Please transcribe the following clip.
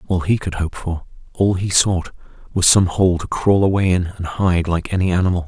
all he could hope for, all he sought, was some hole to crawl away in and hide like any animal.